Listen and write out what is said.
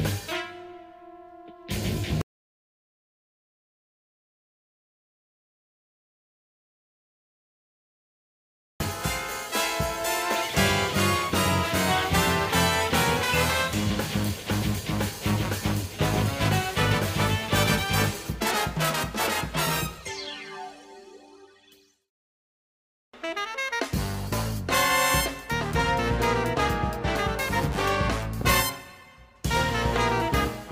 (no speech)